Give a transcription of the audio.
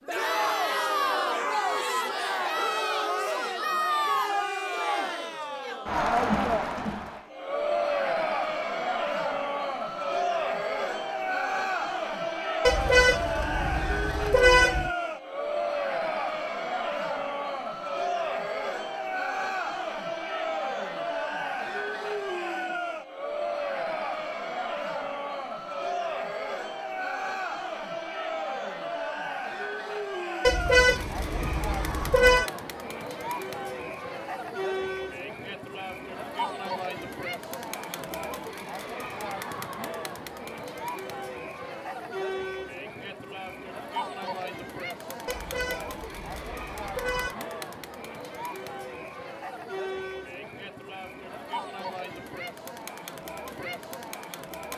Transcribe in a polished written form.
(no speech)